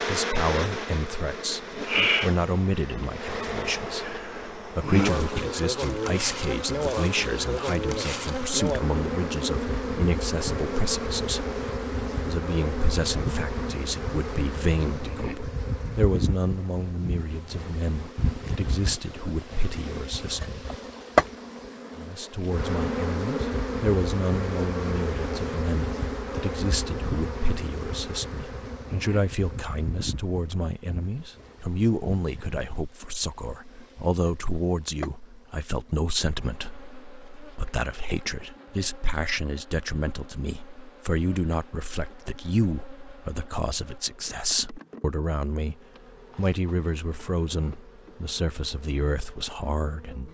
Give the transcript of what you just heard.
His power and threats were not omitted in my calculations. A creature who could exist in ice caves of the glaciers and hide himself from pursuit among the ridges of inaccessible precipices was a being possessing faculties it would be vain to cope with. There was none among the myriads of men that existed who would pity or assist me. As towards my enemies, there was none among the myriads of men that existed who would pity or assist me. And should I feel kindness towards my enemies? From you only could I hope for succor, although towards you I felt no sentiment but that of hatred. This passion is detrimental to me, for you do not reflect that you are the cause of its success. Around me, mighty rivers were frozen. The surface of the earth was hard and